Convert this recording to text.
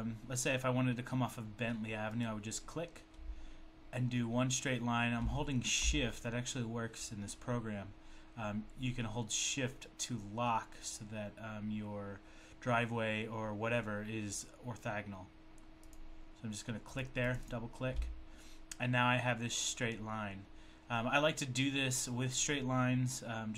let's say if I wanted to come off of Bentley Avenue, I would just click and do one straight line. I'm holding shift. That actually works in this program. You can hold shift to lock so that your driveway or whatever is orthogonal. So I'm just going to click there, double click, and now I have this straight line. I like to do this with straight lines